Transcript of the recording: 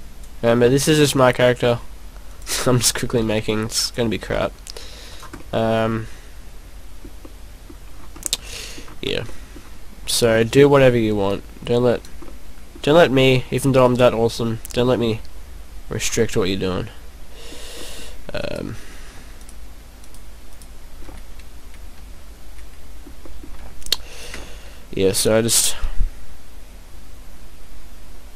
Remember, this is just my character. I'm just quickly making. It's gonna be crap. Yeah. So do whatever you want. Don't let me, even though I'm that awesome, don't let me restrict what you're doing. Yeah, so I just